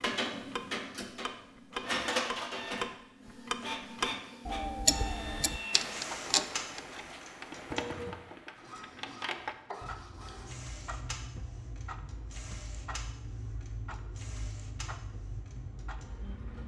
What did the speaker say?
(no speech)